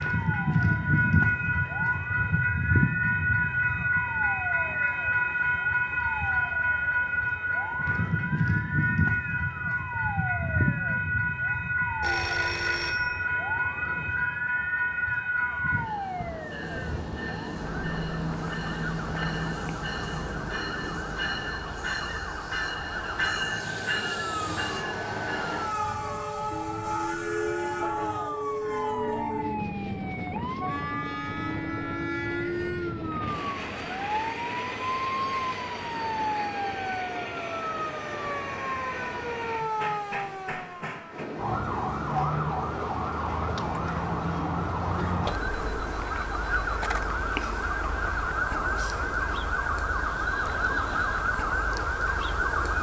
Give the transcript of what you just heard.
(no speech)